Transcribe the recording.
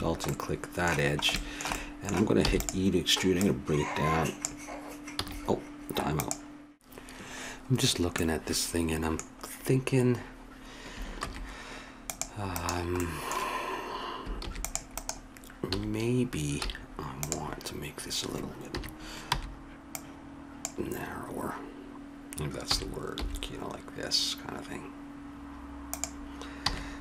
Alt and click that edge, and I'm going to hit E to extrude. I'm going to bring it down. Oh, timeout. I'm just looking at this thing and I'm thinking maybe I want to make this a little bit narrower, if that's the word, you know, like this kind of thing.